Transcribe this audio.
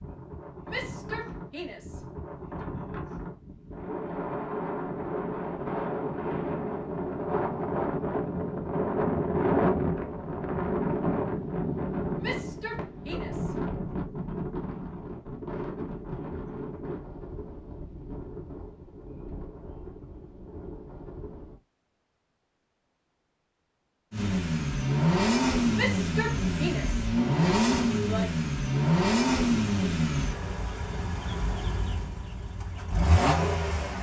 Mr. Penis. Mr. Penis. Mr. Penis. Like.